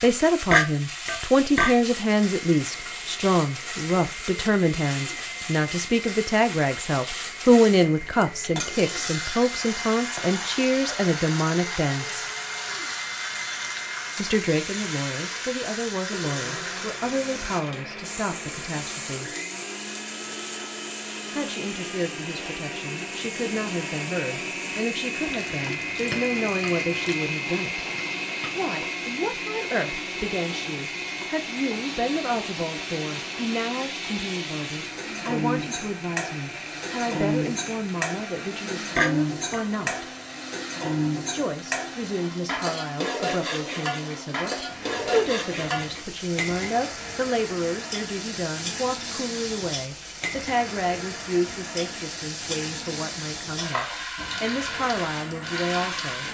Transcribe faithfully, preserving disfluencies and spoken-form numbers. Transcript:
They set upon him twenty pairs of hands at least, strong, rough, determined hands, not to speak of the Tagrags' help, who went in with cuffs and kicks and pokes and taunts and cheers and a demonic dance. Mister Drake and the lawyers, for the other was a lawyer, were utterly powerless to stop the catastrophe. Had she interfered for his protection, she could not have been heard, and if she could have been, there's no knowing whether she would have done it. "Why, what on earth," began she, "have you been with Archibald for?" "Now," continued Margaret, "I want you to advise me. Had I better inform mamma that Richard is killed or not?" "Joyce," resumed Miss Carlyle, abruptly changing the subject, "who does the governess put you in mind of? The labourers, their duty done, walked coolly away. The Tagrag withdrew to a safe distance, waiting for what might come next, and Miss Carlyle moved away also.